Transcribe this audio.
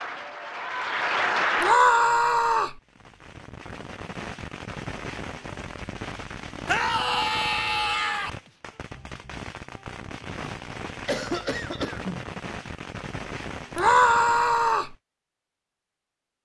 (no speech)